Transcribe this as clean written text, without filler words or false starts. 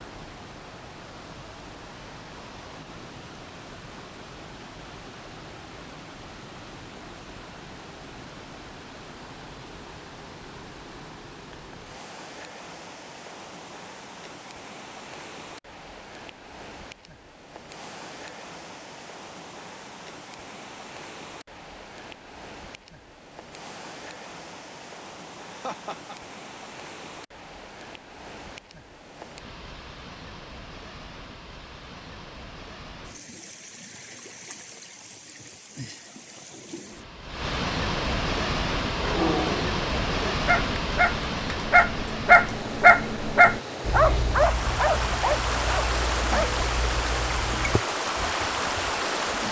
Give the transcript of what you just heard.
(no speech)